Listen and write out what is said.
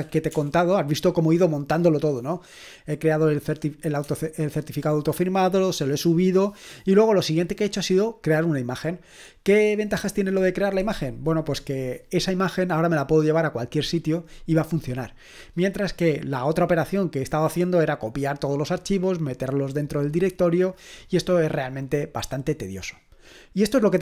que te he contado, has visto cómo he ido montándolo todo, ¿no? He creado el certificado autofirmado, se lo he subido y luego lo siguiente que he hecho ha sido crear una imagen. ¿Qué ventajas tiene lo de crear la imagen? Bueno, pues que esa imagen ahora me la puedo llevar a cualquier sitio y va a funcionar. Mientras que la otra operación que he estado haciendo era copiar todos los archivos, meterlos dentro del directorio y esto es realmente bastante tedioso. Y esto es lo que